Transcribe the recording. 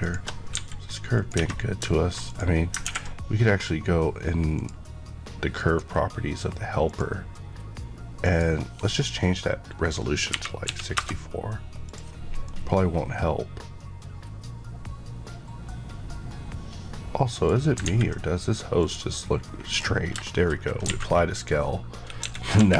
Is this curve being good to us? I mean, we could actually go in the curve properties of the helper and let's just change that resolution to like 64. Probably won't help. Also, is it me or does this host just look strange? There we go. We applied a scale. Now